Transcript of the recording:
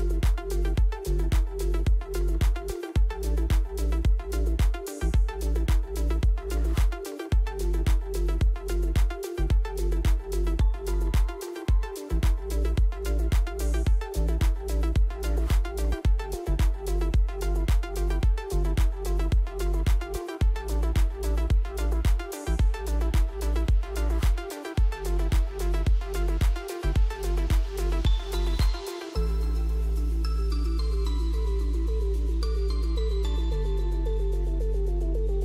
(no speech)